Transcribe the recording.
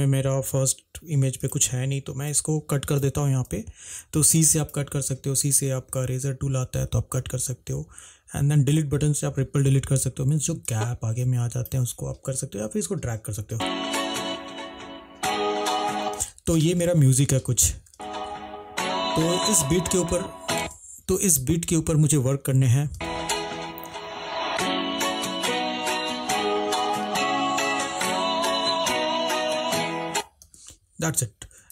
मेरा first image पे कुछ है नहीं, तो मैं इसको कट कर देता हूँ यहाँ पे। तो सी से आप कट कर सकते हो, सी से आपका रेजर टूल आता है तो आप कट कर सकते हो। एंड देन डिलीट बटन से आप रिपल डिलीट कर सकते हो, मीन्स जो गैप आगे में आ जाते हैं उसको आप कर सकते हो, या फिर इसको ड्रैग कर सकते हो। तो ये मेरा म्यूज़िक है कुछ। तो इस बीट के ऊपर मुझे वर्क करने हैं। That's it.